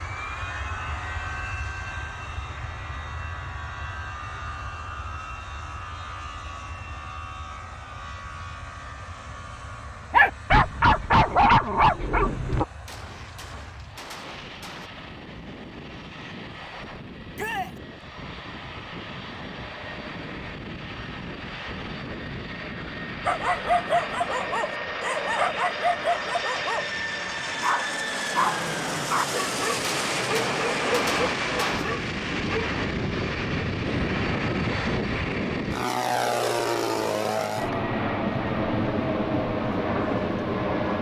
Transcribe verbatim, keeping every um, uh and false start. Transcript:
(no speech)